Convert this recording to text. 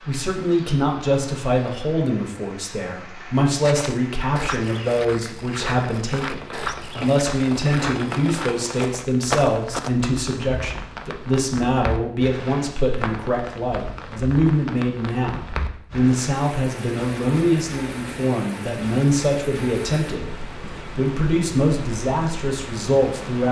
We certainly cannot justify the holding of forts there, much less the recapturing of those which have been taken, unless we intend to reduce those states themselves into subjection. This matter will be at once put in the correct light as a movement made now, when the South has been erroneously informed that none such would be attempted, would produce most disastrous results throughout